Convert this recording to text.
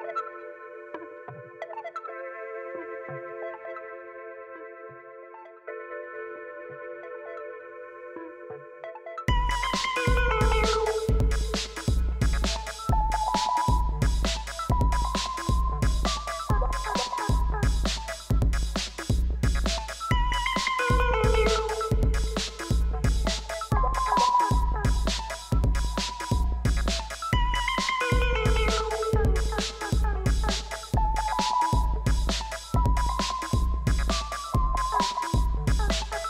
(no speech)